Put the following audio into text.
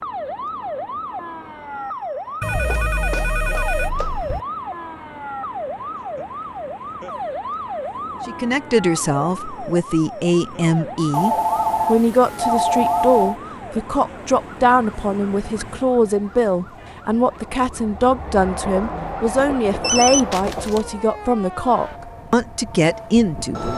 She connected herself with the AME. When he got to the street door, the cock dropped down upon him with his claws and bill, and what the cat and dog done to him was only a flea bite to what he got from the cock. Want to get into the